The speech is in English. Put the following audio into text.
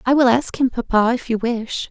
I will ask him, Papa, if you wish.